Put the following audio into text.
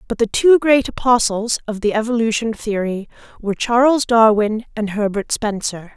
But the two great apostles of the evolution theory were Charles Darwin and Herbert Spencer.